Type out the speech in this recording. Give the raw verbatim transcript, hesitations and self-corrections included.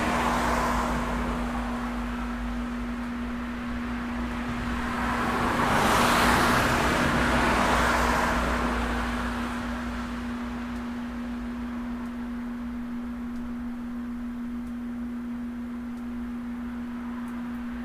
(no speech)